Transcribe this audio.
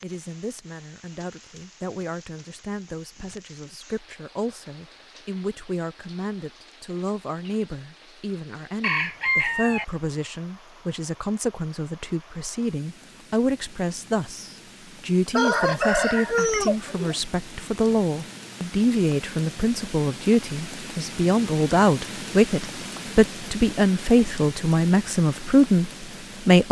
It is in this manner, undoubtedly, that we are to understand those passages of Scripture also, in which we are commanded to love our neighbor, even our enemy. The third proposition, which is a consequence of the two preceding, I would express thus. Duty is the necessity of acting from respect for the law. To deviate from the principle of duty is beyond all doubt wicked, but to be unfaithful to my maxim of prudence may